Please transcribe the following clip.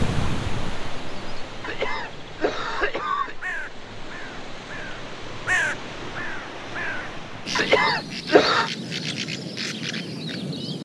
(no speech)